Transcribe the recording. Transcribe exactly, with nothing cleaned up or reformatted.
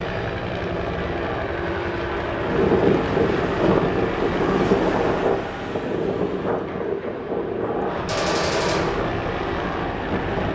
(no speech)